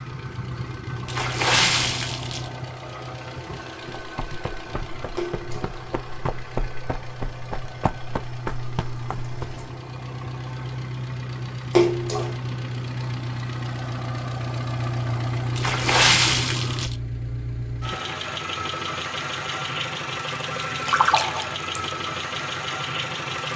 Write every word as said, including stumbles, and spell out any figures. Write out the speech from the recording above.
(no speech)